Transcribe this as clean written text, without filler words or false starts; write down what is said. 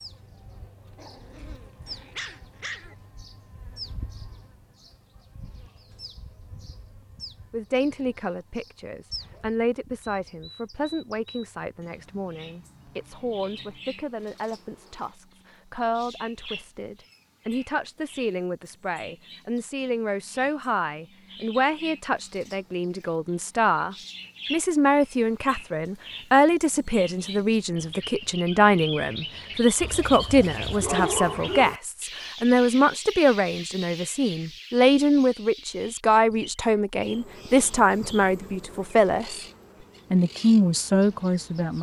With daintily coloured pictures, and laid it beside him for a pleasant waking sight the next morning. Its horns were thicker than an elephant's tusks, curled and twisted, and he touched the ceiling with the spray, and the ceiling rose so high, and where he had touched it there gleamed a golden star. Mrs. Merrithew and Catherine early disappeared into the regions of the kitchen and dining room, for the 6 o'clock dinner was to have several guests, and there was much to be arranged and overseen. Laden with riches, Guy reached home again, this time to marry the beautiful Phyllis. And the king was so close about